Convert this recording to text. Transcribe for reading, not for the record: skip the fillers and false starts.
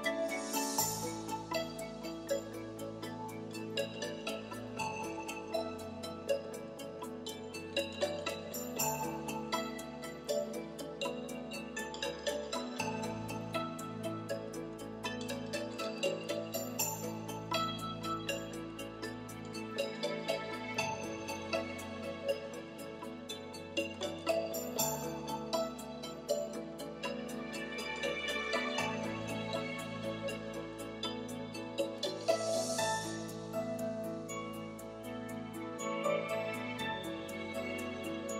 (no speech)